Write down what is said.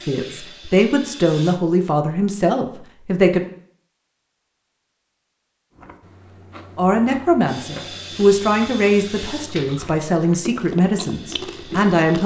They would stone the Holy Father himself if they could. Or a necromancer who was trying to raise the pestilence by selling secret medicines. And I am